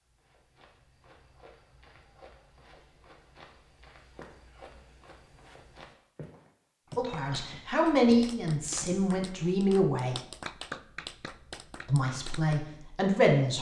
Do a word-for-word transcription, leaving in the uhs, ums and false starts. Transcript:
Look round, how many? And Sim went dreaming away. The mice play, and Redden's